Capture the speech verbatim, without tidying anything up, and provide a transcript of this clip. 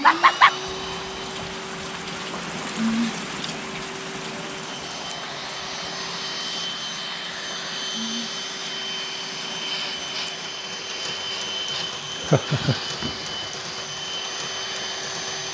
(no speech)